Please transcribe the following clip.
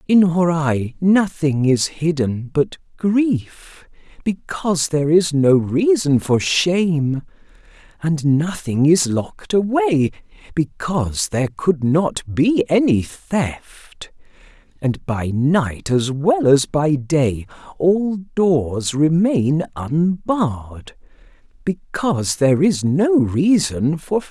In her eye nothing is hidden but grief, because there is no reason for shame, and nothing is locked away, because there could not be any theft. And by night as well as by day all doors remain unbarred, because there is no reason for